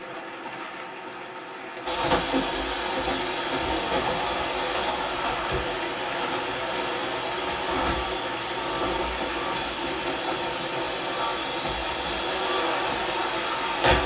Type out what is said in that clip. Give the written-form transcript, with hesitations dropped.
(no speech)